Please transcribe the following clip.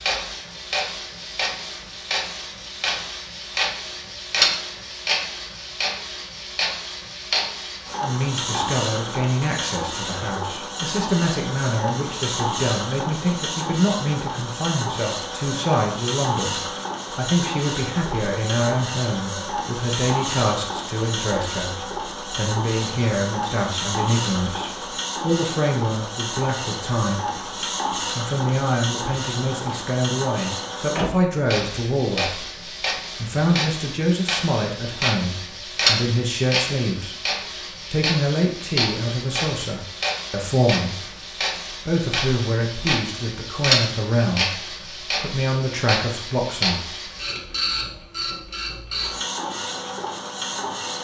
and mean to discover gaining access to the house. The systematic manner in which this was done made me think that she could not mean to confine herself to 2 sides longer. I think she would be happier in her own home, with her daily tasks to interest her, than in being here amongst us and in ignorance. All the framework was black with time, and from the iron the paint had mostly scaled away. So off I drove to Walworth, and found Mr. Joseph Smollett at home, and in his shirt sleeves, taking her late tea out of a saucer. Her foreman, both of whom were appeased with the coin of the realm, put me on the track of Flotsam.